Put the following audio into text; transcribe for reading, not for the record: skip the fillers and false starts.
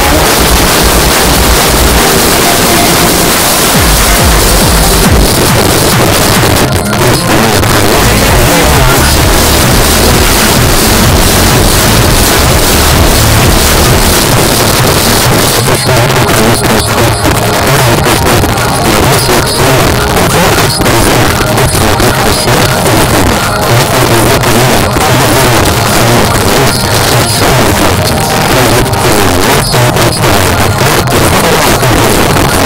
(no speech)